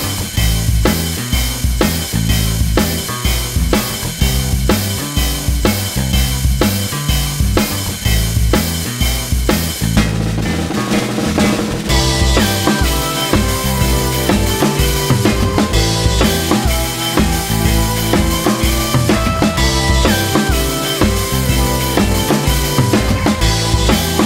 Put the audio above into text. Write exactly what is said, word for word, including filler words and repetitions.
(no speech)